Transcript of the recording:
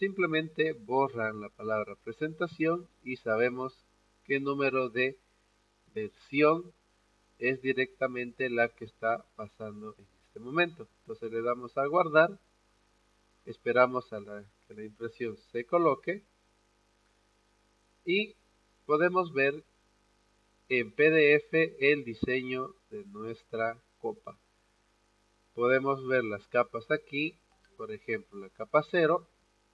simplemente borran la palabra presentación y sabemos qué número de versión es directamente la que está pasando en este momento. Entonces le damos a guardar, esperamos a que la impresión se coloque y podemos ver en PDF el diseño de nuestra copa. Podemos ver las capas aquí, por ejemplo la capa 0,